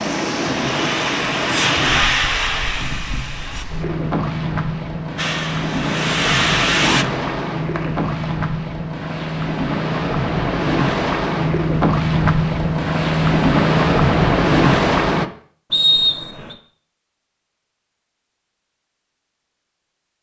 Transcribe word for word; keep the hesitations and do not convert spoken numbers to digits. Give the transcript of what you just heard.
(no speech)